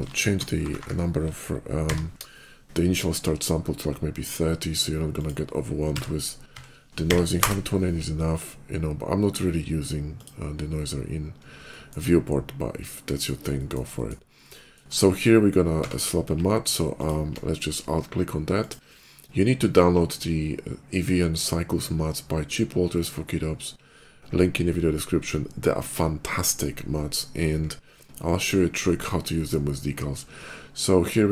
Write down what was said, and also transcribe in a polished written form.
change the number of the initial start sample to like maybe 30, so you're not gonna get overwhelmed with denoising. 128 is enough, you know, but I'm not really using denoiser in a viewport, but if that's your thing, go for it. So here we're gonna slap a mat, so let's just alt click on that. You need to download the EVN Cycles mats by Chip Walters for GitOps. Link in the video description. They are fantastic mats, and I'll show you a trick how to use them with decals. So here